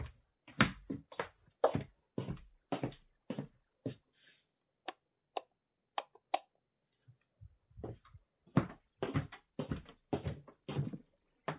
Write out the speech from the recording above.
(no speech)